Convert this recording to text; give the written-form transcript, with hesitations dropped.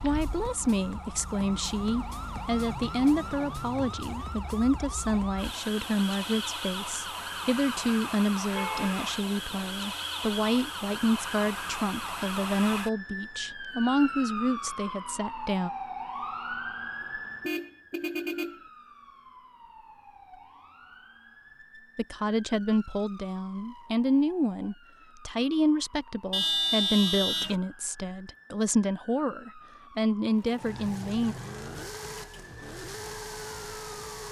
"Why, bless me!" exclaimed she, as at the end of her apology a glint of sunlight showed her Margaret's face, hitherto unobserved in that shady parlor, the white, lightning-scarred trunk of the venerable beech, among whose roots they had sat down. The cottage had been pulled down, and a new one, tidy and respectable, had been built in its stead. It listened in horror, and endeavored in vain